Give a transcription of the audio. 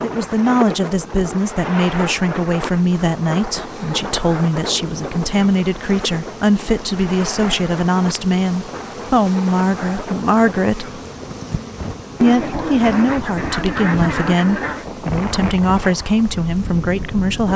It was the knowledge of this business that made her shrink away from me that night, when she told me that she was a contaminated creature, unfit to be the associate of an honest man. Oh, Margaret, Margaret! Yet he had no heart to begin life again, though tempting offers came to him from great commercial